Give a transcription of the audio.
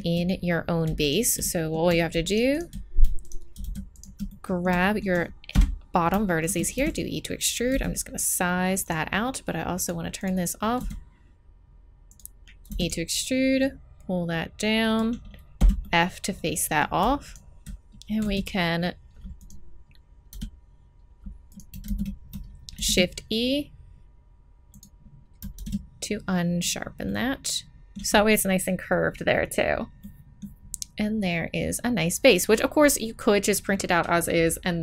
in your own base. So all you have to do, grab your bottom vertices here, do E to extrude. I'm just going to size that out, but I also want to turn this off. E to extrude, pull that down, F to face that off, and we can Shift E to unsharpen that. So that way it's nice and curved there too. And there is a nice base, which of course you could just print it out as is and